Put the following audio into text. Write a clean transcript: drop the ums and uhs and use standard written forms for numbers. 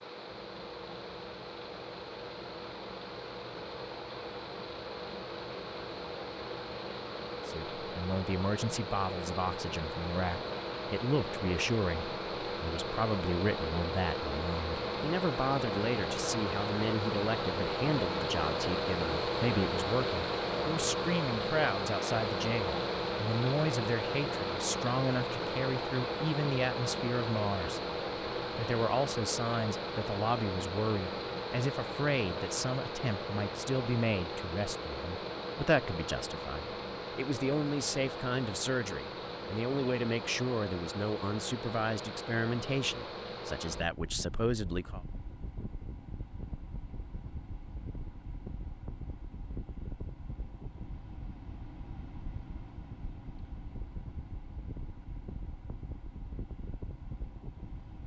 Among the emergency bottles of oxygen from the rack. It looked reassuring. It was probably written on that alone. He never bothered later to see how the men he'd elected had handled the jobs he'd given them. Maybe it was working. There were screaming crowds outside the jail, and the noise of their hatred was strong enough to carry through even the atmosphere of Mars. But there were also signs that the lobby was worried, as if afraid that some attempt might still be made to rescue him. But that could be justified. It was the only safe kind of surgery, and the only way to make sure there was no unsupervised experimentation, such as that which supposedly caused...